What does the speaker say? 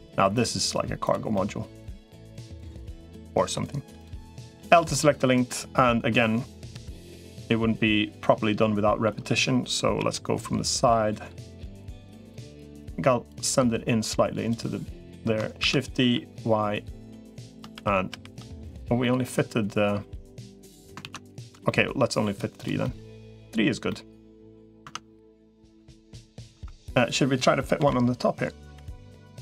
Now this is like a cargo module or something. L to select the link, and again, it wouldn't be properly done without repetition. So let's go from the side. I think I'll send it in slightly into there. Shift D, Y, and we only fitted. Okay, let's only fit 3 then. 3 is good. Should we try to fit one on the top here?